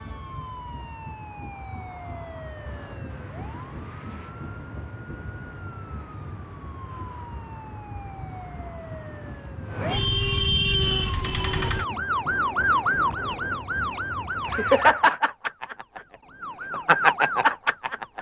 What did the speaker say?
(no speech)